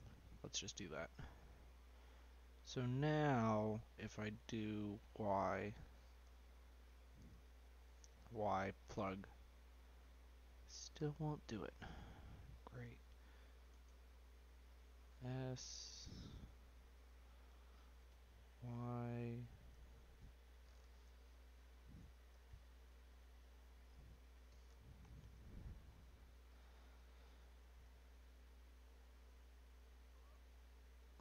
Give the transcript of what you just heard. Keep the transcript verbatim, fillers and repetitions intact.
let's just do that. So now if I do y y plug, still won't do it. Great. S y